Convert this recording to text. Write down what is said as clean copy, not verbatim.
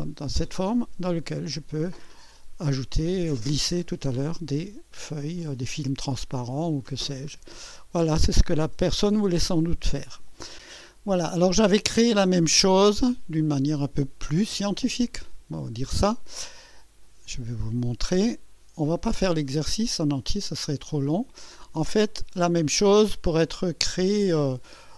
dans cette forme dans laquelle je peux ajouter, glisser tout à l'heure des feuilles, des films transparents ou que sais-je. Voilà, c'est ce que la personne voulait sans doute faire. Voilà, alors j'avais créé la même chose d'une manière un peu plus scientifique, on va dire ça. Je vais vous montrer. On ne va pas faire l'exercice en entier, ça serait trop long. En fait, la même chose pour être créé